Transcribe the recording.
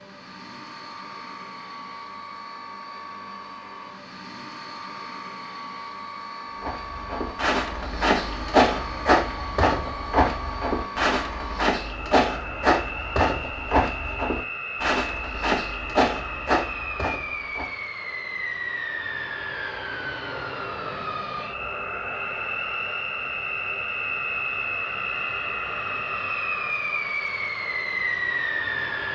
(no speech)